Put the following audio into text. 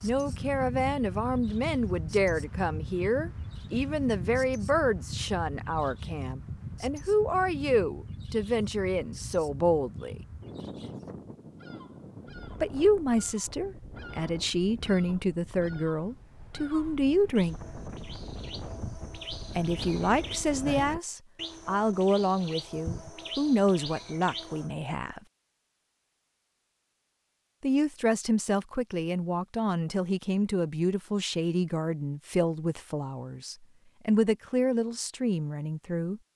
No caravan of armed men would dare to come here. Even the very birds shun our camp. And who are you to venture in so boldly? But you, my sister, added she, turning to the third girl, to whom do you drink? And if you like, says the ass, I'll go along with you. Who knows what luck we may have? The youth dressed himself quickly and walked on until he came to a beautiful shady garden filled with flowers, and with a clear little stream running through.